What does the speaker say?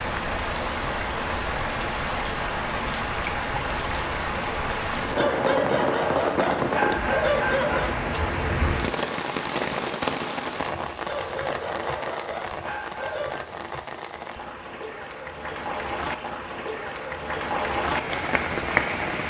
(no speech)